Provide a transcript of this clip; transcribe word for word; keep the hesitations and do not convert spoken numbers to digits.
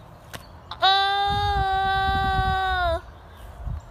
(no speech)